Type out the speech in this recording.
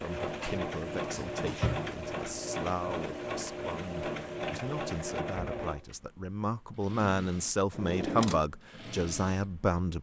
and chemical of exaltation into the slough of despond, was not in so bad a plight as that remarkable man and self-made humbug, Josiah Bounderby.